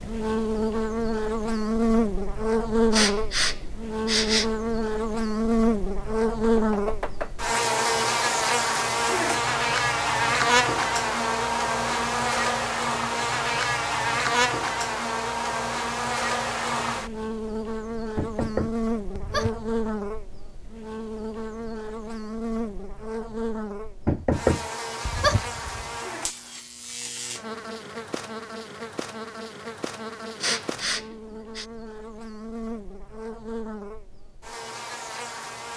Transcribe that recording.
(no speech)